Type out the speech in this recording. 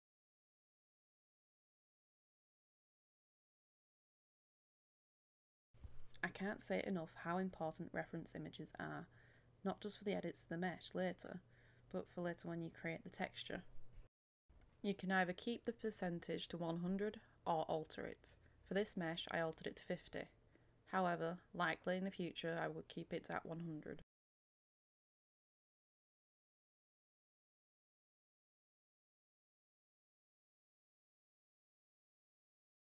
I can't say enough how important reference images are, not just for the edits of the mesh later, but for later when you create the texture. You can either keep the percentage to 100 or alter it. For this mesh I altered it to 50. However, likely in the future I would keep it at 100.